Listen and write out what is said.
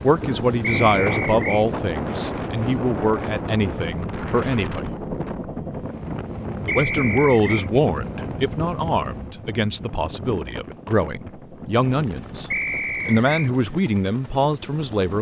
Work is what he desires above all things, and he will work at anything for anybody. The Western world is warned, if not armed, against the possibility of it growing young onions. And the man who was weeding them paused from his labor